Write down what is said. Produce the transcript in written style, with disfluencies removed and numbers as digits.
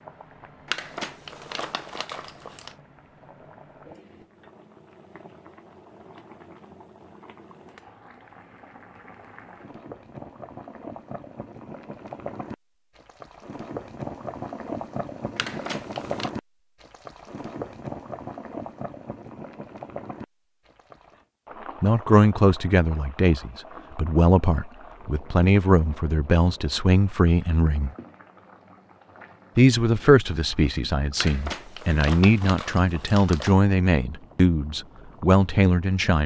Not growing close together like daisies, but well apart, with plenty of room for their bells to swing free and ring. These were the first of the species I had seen, and I need not try to tell the joy they made. Dudes, well tailored and shiny.